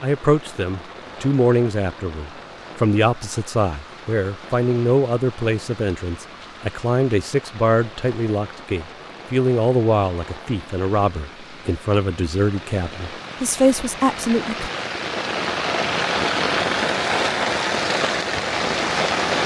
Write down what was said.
I approached them 2 mornings afterward, from the opposite side, where, finding no other place of entrance, I climbed a 6-barred, tightly locked gate, feeling all the while like a thief and a robber in front of a deserted cabin. His face was absolutely